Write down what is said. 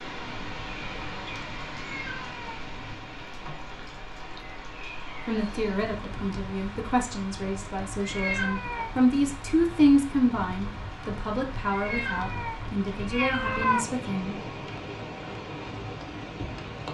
From the theoretical point of view, the questions raised by socialism. From these two things combined, the public power without, individual happiness within,